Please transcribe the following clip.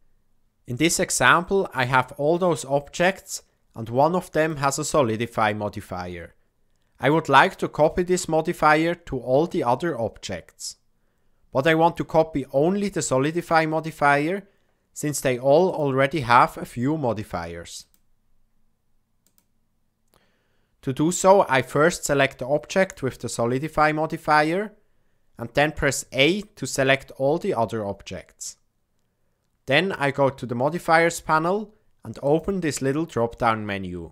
In this example, I have all those objects and one of them has a solidify modifier. I would like to copy this modifier to all the other objects. But I want to copy only the solidify modifier, since they all already have a few modifiers. To do so, I first select the object with the solidify modifier, and then press A to select all the other objects. Then I go to the modifiers panel and open this little drop-down menu.